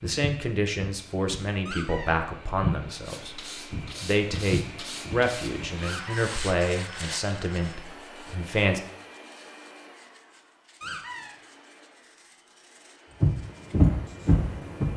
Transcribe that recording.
The same conditions force many people back upon themselves. They take refuge in an inner play and sentiment and fancy.